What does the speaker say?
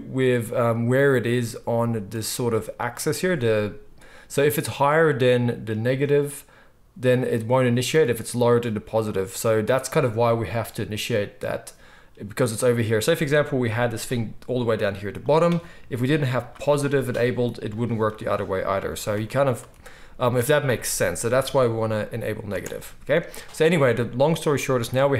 with where it is on this sort of axis here. So if it's higher than the negative, then it won't initiate. If it's lower than the positive. So that's kind of why we have to initiate that, because it's over here. So for example, we had this thing all the way down here at the bottom. If we didn't have positive enabled, it wouldn't work the other way either. So you kind of, if that makes sense. So that's why we want to enable negative. Okay. So anyway, the long story short is now we